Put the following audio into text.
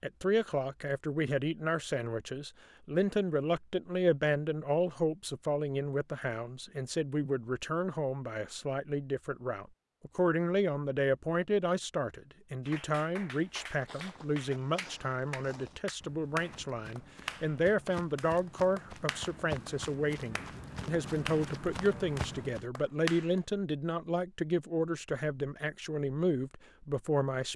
At 3 o'clock, after we had eaten our sandwiches, Linton reluctantly abandoned all hopes of falling in with the hounds, and said we would return home by a slightly different route. Accordingly, on the day appointed, I started. In due time, reached Peckham, losing much time on a detestable branch line, and there found the dog cart of Sir Francis awaiting. He has been told to put your things together, but Lady Linton did not like to give orders to have them actually moved before my